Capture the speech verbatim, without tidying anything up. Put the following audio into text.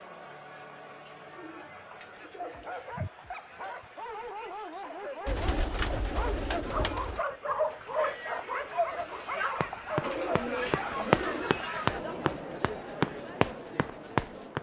(no speech)